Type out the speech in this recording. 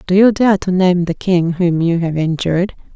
Do you dare to name the king whom you have injured?